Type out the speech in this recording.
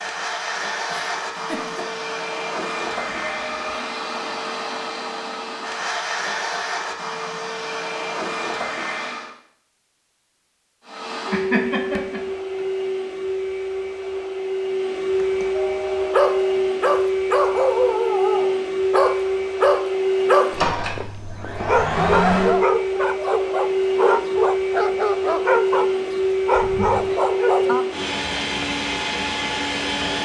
(no speech)